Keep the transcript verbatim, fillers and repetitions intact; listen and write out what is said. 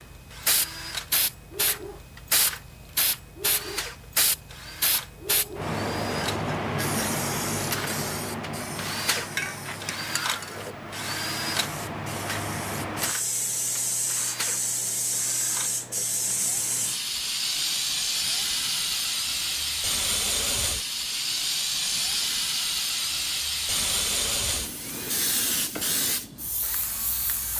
(no speech)